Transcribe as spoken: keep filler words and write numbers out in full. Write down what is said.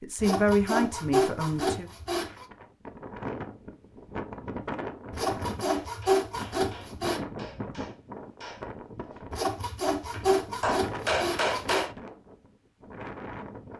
It seemed very high to me for only two.